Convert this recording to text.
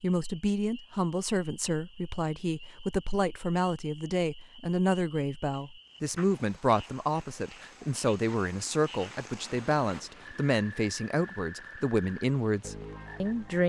"Your most obedient, humble servant, sir," replied he, with the polite formality of the day, and another grave bow. This movement brought them opposite, and so they were in a circle, at which they balanced, the men facing outwards, the women inwards. Drink.